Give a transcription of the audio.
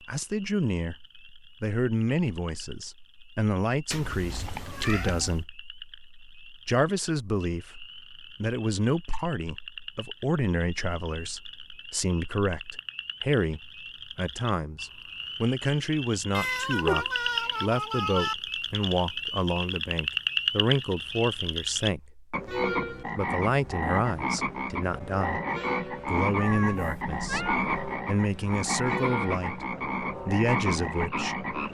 As they drew near, they heard many voices, and the lights increased to 12. Jarvis's belief that it was no party of ordinary travelers seemed correct. Harry, at times, when the country was not too rough, left the boat and walked along the bank. The wrinkled forefinger sank, but the light in her eyes did not die, glowing in the darkness and making a circle of light, the edges of which